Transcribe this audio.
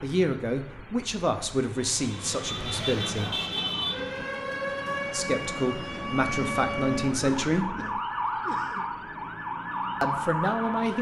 A year ago, which of us would have received such a possibility? Sceptical, matter-of-fact 19th century? And for now am I here.